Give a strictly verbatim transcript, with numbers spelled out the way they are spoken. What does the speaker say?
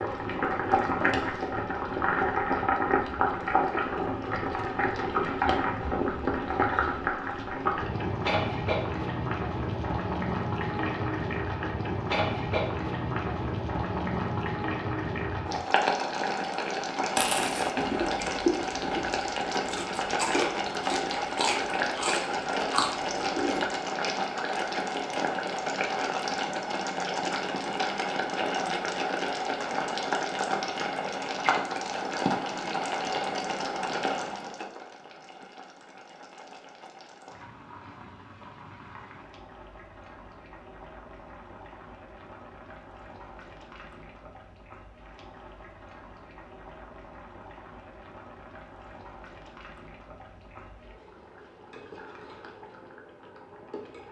(no speech)